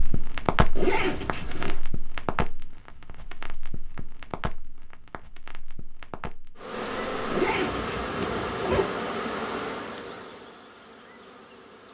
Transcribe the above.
(no speech)